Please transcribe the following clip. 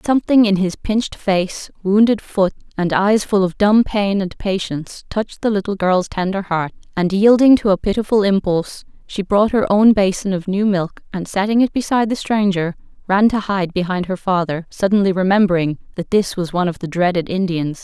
Something in his pinched face, wounded foot, and eyes full of dumb pain and patience touched the little girl's tender heart, and yielding to a pitiful impulse, she brought her own basin of new milk and, setting it beside the stranger, ran to hide behind her father, suddenly remembering that this was one of the dreaded Indians.